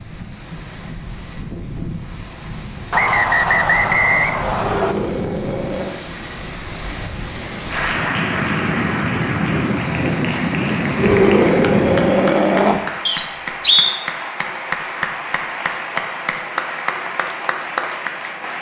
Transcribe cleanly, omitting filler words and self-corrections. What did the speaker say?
(no speech)